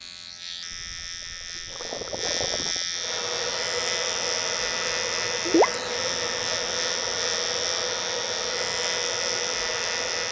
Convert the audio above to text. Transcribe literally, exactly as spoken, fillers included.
(no speech)